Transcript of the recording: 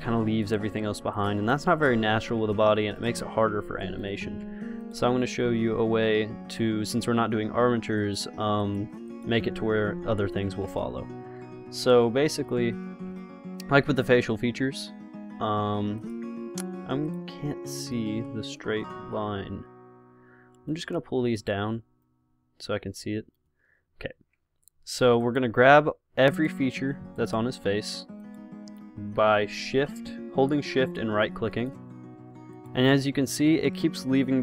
kind of leaves everything else behind, and that's not very natural with a body, and it makes it harder for animation. So I'm going to show you a way to, since we're not doing armatures, make it to where other things will follow. So basically, like with the facial features, I can't see the straight line. I'm just going to pull these down so I can see it. Okay, so we're going to grab every feature that's on his face by holding shift and right clicking, and as you can see, it keeps leaving